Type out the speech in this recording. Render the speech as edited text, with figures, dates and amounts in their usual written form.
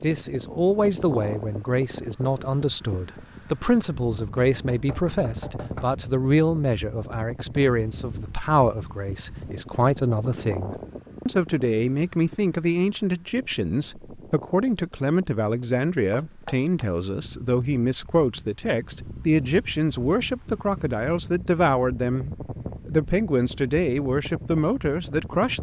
This is always the way when grace is not understood. The principles of grace may be professed, but the real measure of our experience of the power of grace is quite another thing. Of today make me think of the ancient Egyptians. According to Clement of Alexandria, Taine tells us, though he misquotes the text, the Egyptians worshipped the crocodiles that devoured them. The penguins today worship the motors that crush